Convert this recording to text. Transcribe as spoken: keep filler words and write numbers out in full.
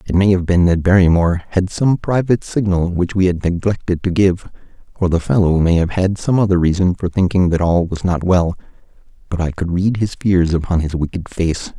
It may have been that Barrymore had some private signal which we had neglected to give, or the fellow may have had some other reason for thinking that all was not well, but I could read his fears upon his wicked face.